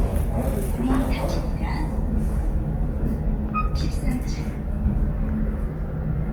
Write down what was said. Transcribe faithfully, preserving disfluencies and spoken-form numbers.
(no speech)